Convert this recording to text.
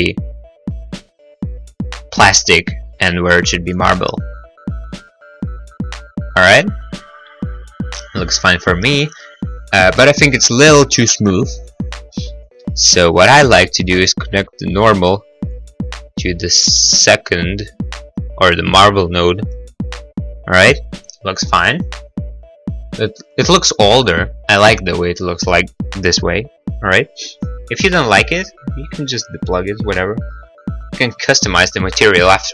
be plastic and where it should be marble. Alright, looks fine for me, but I think it's a little too smooth. So what I like to do is connect the normal to the second, or the marble node. Alright, looks fine. It looks older. I like the way it looks like this way. Alright, if you don't like it, you can just deplug it, whatever. You can customize the material after.